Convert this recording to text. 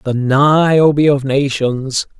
the Niobe of nations,